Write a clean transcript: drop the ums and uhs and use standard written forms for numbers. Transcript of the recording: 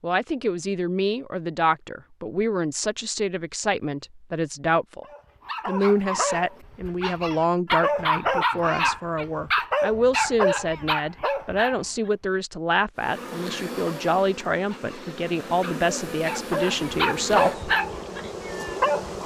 Well, I think it was either me or the doctor, but we were in such a state of excitement that it's doubtful. The moon has set, and we have a long, dark night before us for our work. I will soon, said Ned, but I don't see what there is to laugh at unless you feel jolly triumphant for getting all the best of the expedition to yourself.